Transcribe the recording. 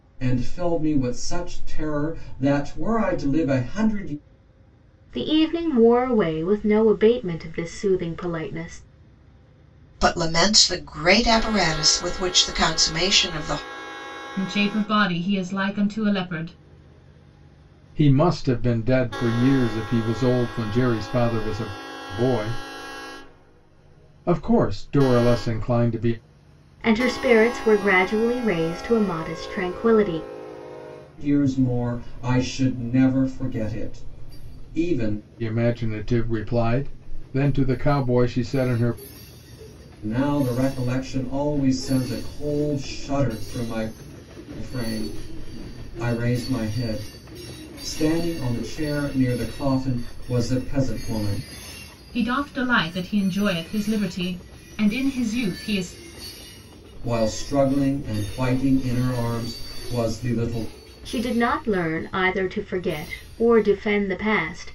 and filled me with such terror that, were I to live 100 years... The evening wore away with no abatement of this soothing politeness, but laments the great apparatus with which the consummation of the... In shape of body he is like unto a leopard. He must have been dead for years if he was old when Jerry's father was a boy. Of course, Dora less inclined to be... And her spirits were gradually raised to a modest tranquility. Years more, I should never forget it. Even... The imaginative replied. Then to the cowboy she said in her... Now the recollection always sends a cold shudder through my frame. I raised my head. Standing on the chair near the coffin was a peasant woman. He doth delight that he enjoyeth his liberty, and in his youth he is... While struggling and fighting in her arms was the little... She did not learn either to forget or defend the past,